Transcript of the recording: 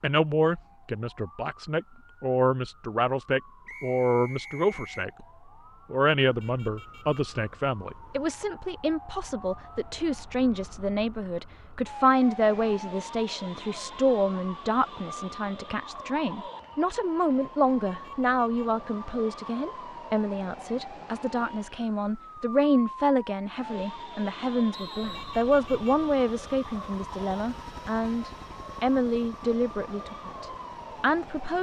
And no more can Mr. Blacksnake, or Mr. Rattlesnake, or Mr. Gophersnake, or any other member of the snake family. It was simply impossible that two strangers to the neighborhood could find their way to the station through storm and darkness in time to catch the train. Not a moment longer. Now you are composed again, Emily answered. As the darkness came on, the rain fell again heavily, and the heavens were black. There was but one way of escaping from this dilemma, and Emily deliberately took it, and proposed